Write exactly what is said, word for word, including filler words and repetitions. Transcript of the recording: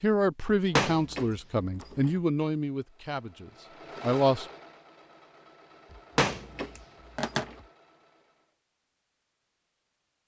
Here are privy councillors coming, and you annoy me with cabbages. I lost...